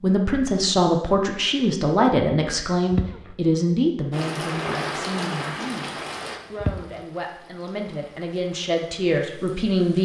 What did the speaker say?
When the princess saw the portrait, she was delighted and exclaimed, "It is indeed the man whom I have seen." Groaned and wept and lamented, and again shed tears, repeating